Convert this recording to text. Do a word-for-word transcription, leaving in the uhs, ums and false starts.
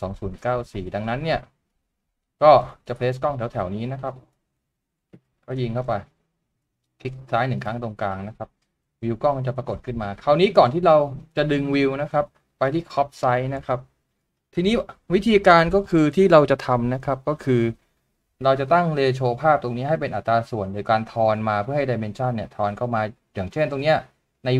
สองศูนย์เก้าสี่ดังนั้นเนี่ยก็จะเพลสกล้องแถวๆนี้นะครับก็ยิงเข้าไปคลิกซ้ายหนึ่งครั้งตรงกลางนะครับวิวกล้องจะปรากฏขึ้นมาคราวนี้ก่อนที่เราจะดึงวิวนะครับไปที่ครอปไซส์นะครับทีนี้วิธีการก็คือที่เราจะทำนะครับก็คือเราจะตั้งเรโชภาพตรงนี้ให้เป็นอัตราส่วนโดยการทอนมาเพื่อให้ดิเมนชันเนี่ยทอนเข้ามาอย่างเช่นตรงเนี้ยใน